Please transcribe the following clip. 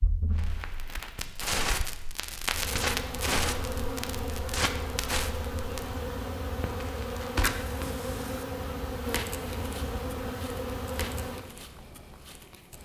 (no speech)